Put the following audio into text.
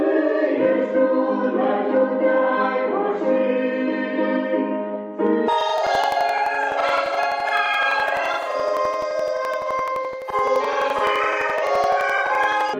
(no speech)